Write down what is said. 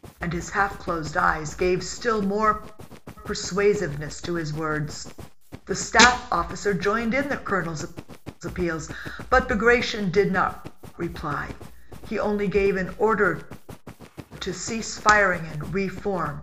and his half-closed eyes gave still more persuasiveness to his words. The staff officer joined in the colonel's appeals, but Bagratión did not reply. He only gave an order to cease firing and reform.